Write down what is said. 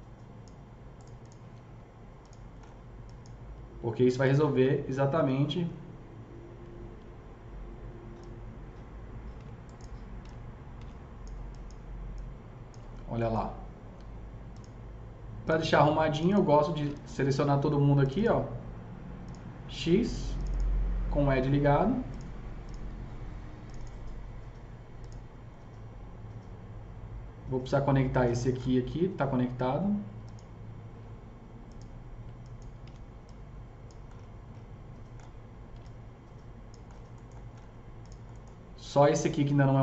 Porque isso vai resolver exatamente olha lá. Para deixar arrumadinho, eu gosto de selecionar todo mundo aqui, ó. X com o Add ligado. Vou precisar conectar esse aqui, tá conectado. Só esse aqui que ainda não é